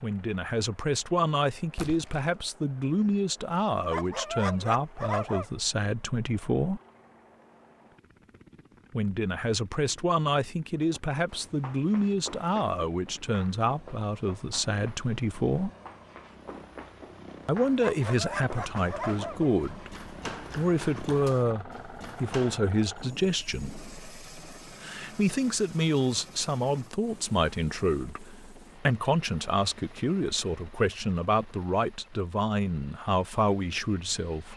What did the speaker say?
When dinner has oppressed one, I think it is perhaps the gloomiest hour which turns up out of the sad 24. When dinner has oppressed one, I think it is perhaps the gloomiest hour which turns up out of the sad 24. I wonder if his appetite was good, or if also his digestion. Methinks at meals some odd thoughts might intrude, and conscience ask a curious sort of question about the right divine, how far we should self